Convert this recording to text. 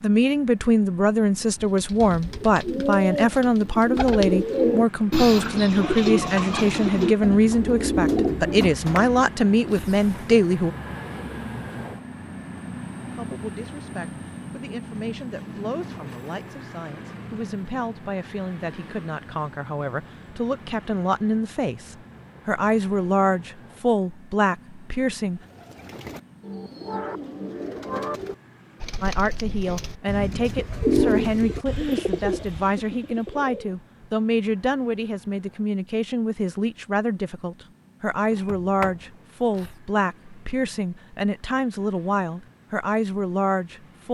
The meeting between the brother and sister was warm, but, by an effort on the part of the lady, more composed than her previous agitation had given reason to expect. But it is my lot to meet with men daily who culpable disrespect for the information that flows from the lights of science. He was impelled by a feeling that he could not conquer, however, to look Captain Lawton in the face. Her eyes were large, full, black, piercing. My art to heal, and I take it Sir Henry Clinton is the best advisor he can apply to, though Major Dunwoody has made the communication with his leech rather difficult. Her eyes were large, full, black, piercing, and at times a little wild. Her eyes were large,